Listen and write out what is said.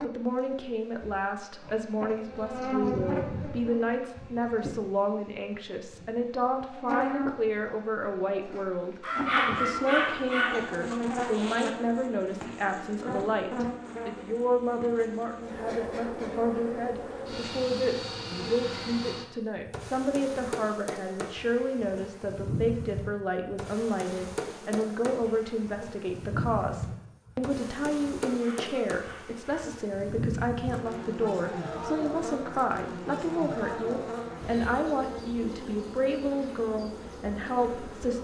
But the morning came at last, as mornings blessedly will, be the nights never so long and anxious, and it dawned fine and clear over a white world. If the snow came thicker, they might never notice the absence of a light. If your mother and Martin haven't left the harbor head before this, you will tend it tonight. Somebody at the harbor head would surely notice that the Big Dipper light was unlighted, and would go over to investigate the cause. I'm going to tie you in your chair. It's necessary because I can't lock the door, so you mustn't cry. Nothing will hurt you, and I want you to be a brave little girl and help Sister